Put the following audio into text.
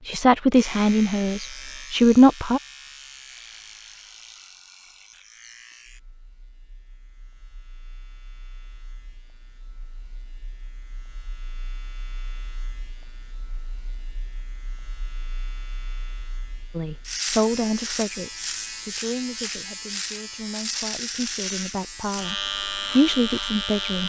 She sat with his hand in hers. She would not part. Sold Anne to Frederick, who during the visit had been observed to remain quietly concealed in the back parlour, usually Vixen's bedroom.